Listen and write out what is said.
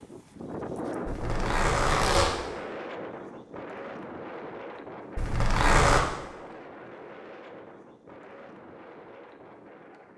(no speech)